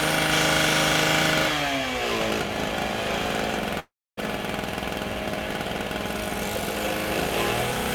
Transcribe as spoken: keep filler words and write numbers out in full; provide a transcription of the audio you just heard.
(no speech)